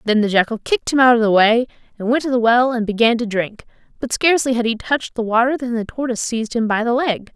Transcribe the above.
Then the jackal kicked him out of the way and went to the well and began to drink. But scarcely had he touched the water than the tortoise seized him by the leg.